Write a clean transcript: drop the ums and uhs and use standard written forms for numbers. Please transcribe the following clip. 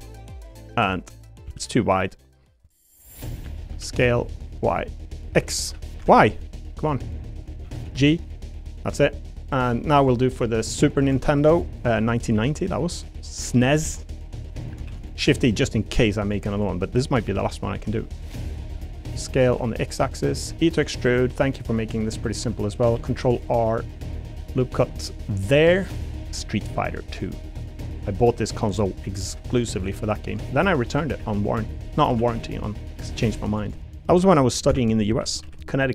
and it's too wide. Scale Y, X, Y, come on, G, that's it. And now we'll do for the Super Nintendo 1990, that was SNES. Shift E just in case I make another one, but this might be the last one I can do. Scale on the X-axis, E to extrude, thank you for making this pretty simple as well. Control R, loop cut there, Street Fighter 2. I bought this console exclusively for that game. Then I returned it on warranty, not on warranty, I changed my mind. That was when I was studying in the US, Connecticut.